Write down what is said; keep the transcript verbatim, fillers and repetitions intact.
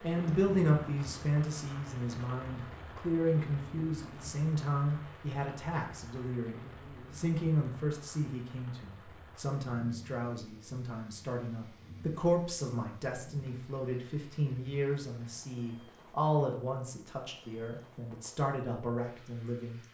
And building up these fantasies in his mind, clear and confused at the same time, he had attacks of delirium, sinking on the first seat he came to, sometimes drowsy, sometimes starting up. The corpse of my destiny floated fifteen years on the sea. All at once it touched the earth, and it started up erect and living.